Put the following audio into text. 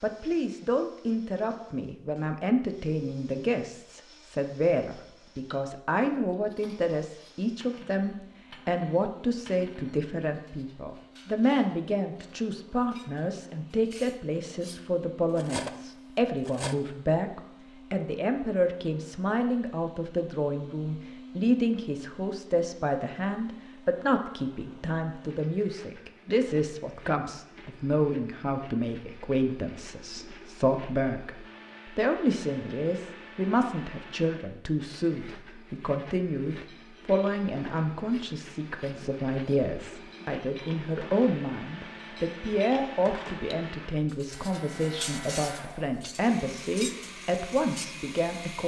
"But please don't interrupt me when I'm entertaining the guests," said Vera, "because I know what interests each of them and what to say to different people." The men began to choose partners and take their places for the polonaise. Everyone moved back, and the Emperor came smiling out of the drawing room, leading his hostess by the hand, but not keeping time to the music. "This is what comes of knowing how to make acquaintances," thought Berg. "The only thing is, we mustn't have children too soon," he continued, following an unconscious sequence of ideas. Either in her own mind that Pierre ought to be entertained with conversation about the French embassy, at once began a